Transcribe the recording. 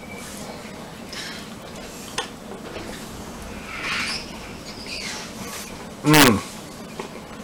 (no speech)